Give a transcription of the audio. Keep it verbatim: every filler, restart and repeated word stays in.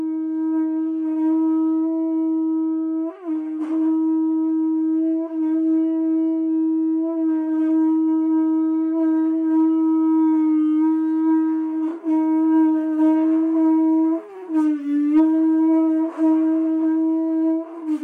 (no speech)